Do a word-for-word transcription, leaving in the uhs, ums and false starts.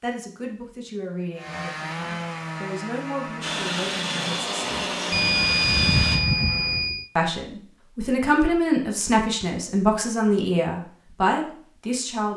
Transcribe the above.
That is a good book that you are reading. There is no more beautiful relationship. Fashion. With an accompaniment of snappishness and boxes on the ear, but this child